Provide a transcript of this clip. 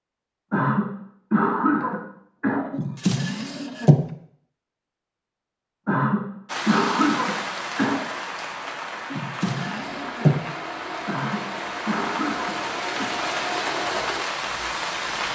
(no speech)